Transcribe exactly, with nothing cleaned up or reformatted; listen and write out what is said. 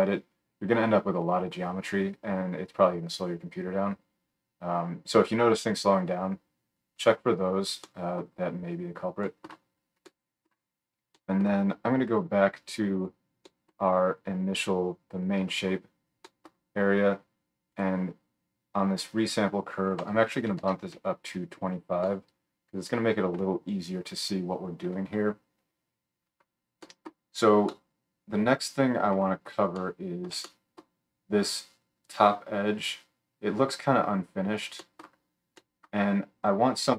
edit, you're going to end up with a lot of geometry, and it's probably going to slow your computer down. Um, so if you notice things slowing down, check for those. Uh, that may be the culprit. And then I'm going to go back to our initial, the main shape area, and on this resample curve, I'm actually going to bump this up to twenty-five, because it's going to make it a little easier to see what we're doing here. So the next thing I want to cover is this top edge. It looks kind of unfinished, and I want something